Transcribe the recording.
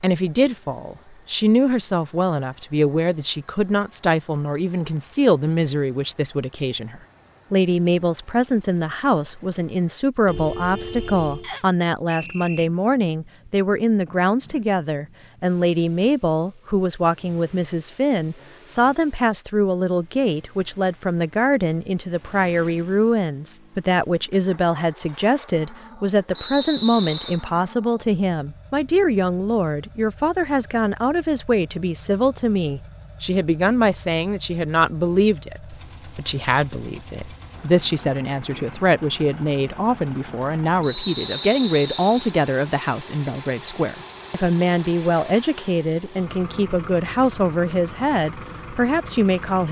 And if he did fall, she knew herself well enough to be aware that she could not stifle nor even conceal the misery which this would occasion her. Lady Mabel's presence in the house was an insuperable obstacle. On that last Monday morning, they were in the grounds together, and Lady Mabel, who was walking with Mrs. Finn, saw them pass through a little gate which led from the garden into the priory ruins. But that which Isabel had suggested was at the present moment impossible to him. "My dear young lord, your father has gone out of his way to be civil to me." She had begun by saying that she had not believed it, but she had believed it. This she said in answer to a threat which he had made often before and now repeated, of getting rid altogether of the house in Belgrave Square. If a man be well educated and can keep a good house over his head, perhaps you may call